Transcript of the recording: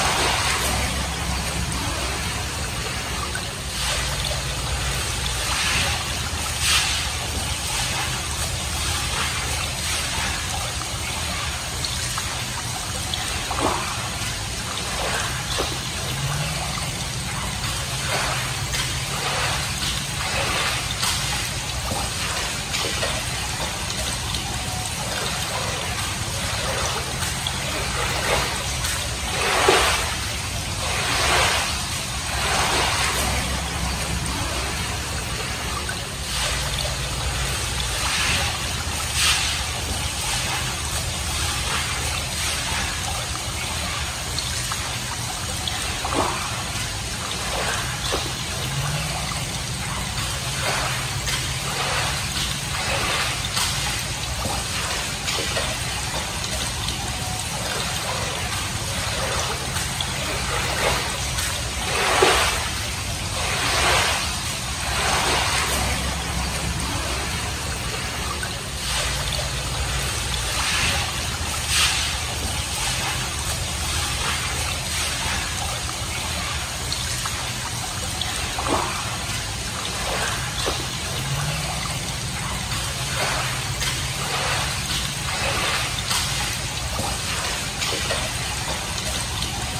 (no speech)